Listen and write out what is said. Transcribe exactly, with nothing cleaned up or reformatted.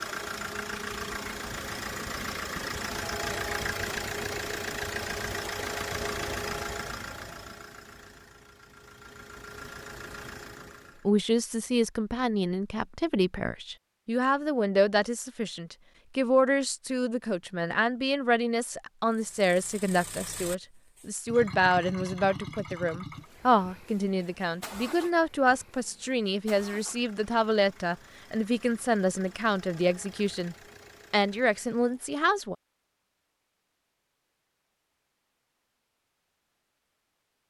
Wishes to see his companion in captivity perish. You have the window, that is sufficient. Give orders to the coachman, and be in readiness on the stairs to conduct us to it. The steward bowed and was about to quit the room. Ah, continued the Count, be good enough to ask Pastrini if he has received the tavoletta, and if he can send us an account of the execution. And your Excellency has one.